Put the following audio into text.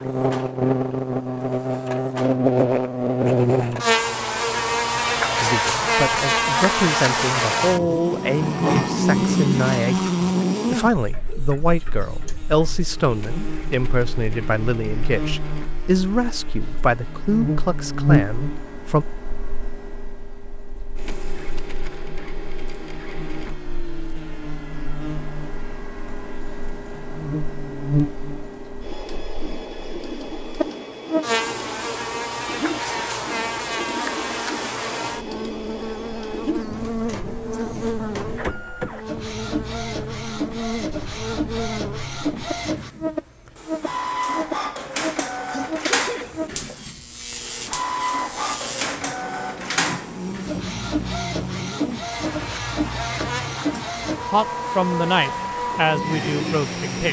but as representing the whole Anglo-Saxon Finally, the white girl, Elsie Stoneman, impersonated by Lillian Gish, is rescued by the Ku Klux Klan from hot from the knife, as we do roasting pigs.